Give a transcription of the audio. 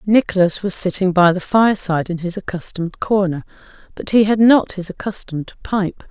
Nicholas was sitting by the fireside in his accustomed corner, but he had not his accustomed pipe.